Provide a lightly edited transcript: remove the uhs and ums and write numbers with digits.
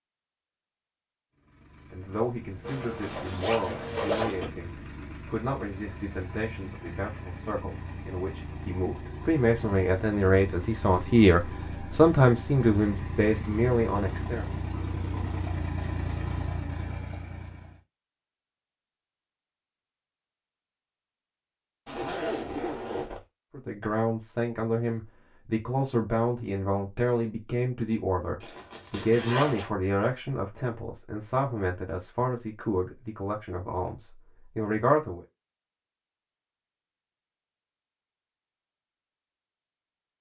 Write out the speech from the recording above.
And though he considered it immoral, humiliating, he could not resist the temptation of the bountiful circles in which he moved. Freemasonry, at any rate, as he saw it here, sometimes seemed to him based merely on external. The ground sank under him, the closer bound he involuntarily became to the order. He gave money for the erection of temples, and supplemented as far as he could the collection of alms, in regard to which